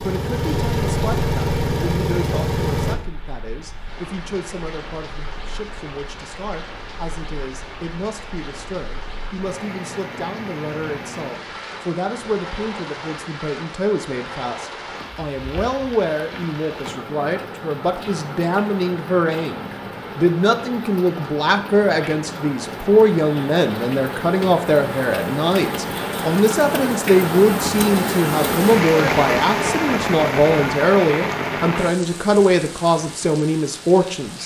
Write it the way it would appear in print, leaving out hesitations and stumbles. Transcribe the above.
But it could be time to swipe that. When you goes off for a second, that is, if you chose some other part of the ship from which to start. As it is, it must be the stern. You must even slip down the rudder itself, for that is where the painter that holds the boat in tow is made fast. I am well aware, Eumolpus replied, to rebut this damning harangue, that nothing can look blacker against these poor young men than their cutting off their hair at night. On this evidence, they would seem to have come aboard by accident, not voluntarily, and trying to cut away the cause of so many misfortunes.